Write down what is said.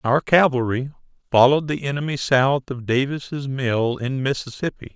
Our cavalry followed the enemy south of Davis's Mill in Mississippi.